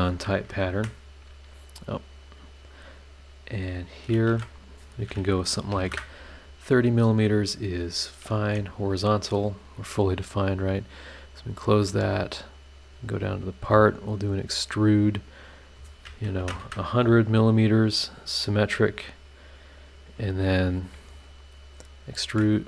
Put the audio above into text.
type pattern. And here we can go with something like 30 millimeters is fine, horizontal or fully defined, right? So we close that, go down to the part, we'll do an extrude, 100 millimeters symmetric, and then extrude